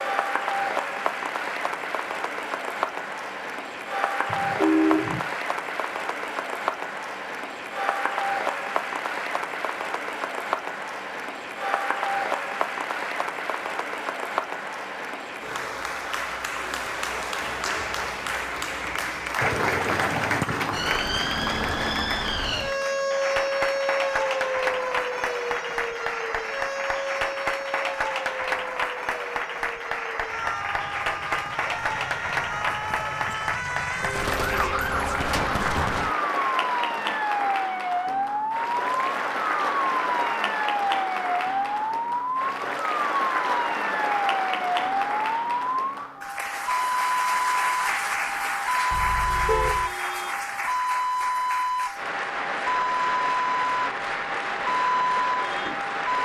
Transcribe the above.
(no speech)